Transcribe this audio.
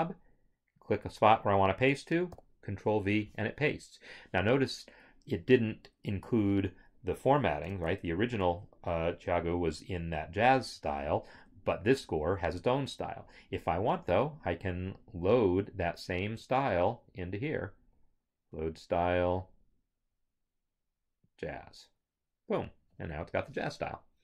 click a spot where I want to paste to, Control V, and it pastes. Now notice it didn't include the formatting, right? The original Thiago was in that jazz style, but this score has its own style. If I want, though, I can load that same style into here. Load style, jazz. Boom. And now it's got the jazz style.